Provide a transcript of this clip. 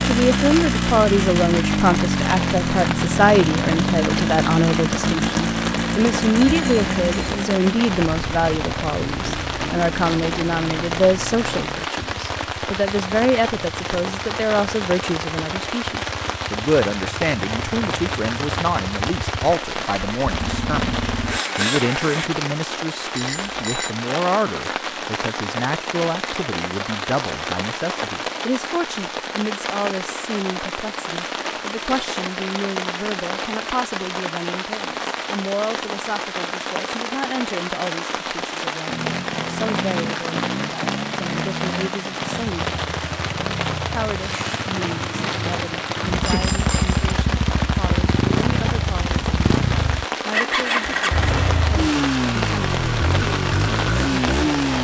To the affirmative qualities alone which prompt us to act our part in society are entitled to that honorable distinction. It must immediately occur that these are indeed the most valuable qualities, and are commonly denominated the social virtues, but that this very epithet supposes that they are also virtues of another species. The good understanding between the two friends was not in the least altered by the morning's sermon. He would enter into the minister's schemes with the more ardor, because his natural activity would be doubled by necessity. It is fortunate, amidst all this seeming perplexity, that the question, being merely verbal, cannot possibly be of any importance. A moral philosophical discourse need not enter into all these caprices of life, so variable in human dialects, and in different ages of the same dialect. Cowardice, meanness, levity, anxiety, impatience, folly, and many other qualities of character, might appear ridiculous, petty, untenable, even odious.